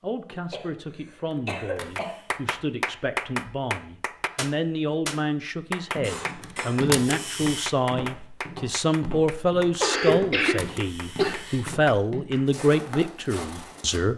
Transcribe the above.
Old Caspar took it from the boy, who stood expectant by, and then the old man shook his head, and with a natural sigh, "'Tis some poor fellow's skull," said he, "who fell in the great victory, sir."